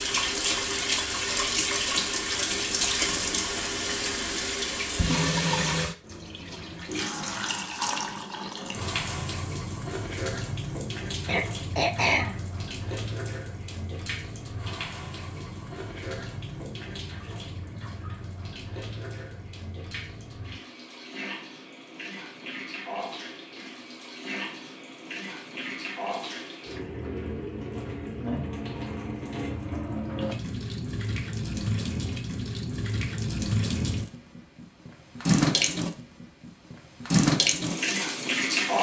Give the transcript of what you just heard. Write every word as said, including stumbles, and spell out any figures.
(no speech)